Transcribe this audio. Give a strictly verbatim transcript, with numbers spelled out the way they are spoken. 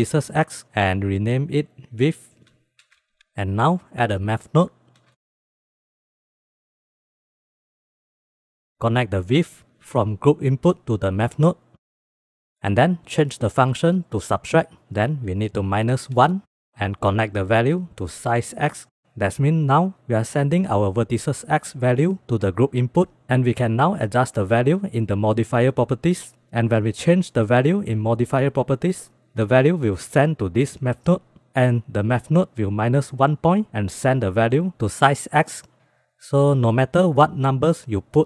Jesus X and rename it with. And now add a math node. Connect the with from group input to the math node. And then change the function to subtract. Then we need to minus one and connect the value to size X. That means now we are sending our vertices X value to the group input, and we can now adjust the value in the modifier properties. And when we change the value in modifier properties, the value will send to this math node, and the math node will minus one point and send the value to size X. So no matter what numbers you put